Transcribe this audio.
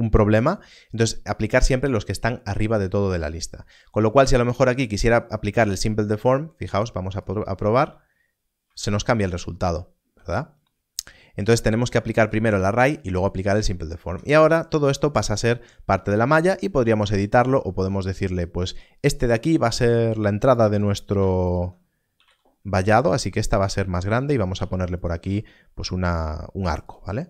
problema, entonces aplicar siempre los que están arriba de todo de la lista. Con lo cual, si a lo mejor aquí quisiera aplicar el simple deform, fijaos, vamos a probar, se nos cambia el resultado, ¿verdad? Entonces tenemos que aplicar primero el array y luego aplicar el simple deform. Y ahora todo esto pasa a ser parte de la malla y podríamos editarlo o podemos decirle, pues este de aquí va a ser la entrada de nuestro vallado, así que esta va a ser más grande y vamos a ponerle por aquí pues un arco, ¿vale?